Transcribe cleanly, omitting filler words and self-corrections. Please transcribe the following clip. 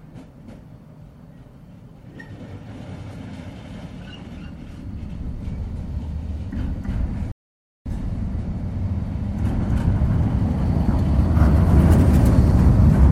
(no speech)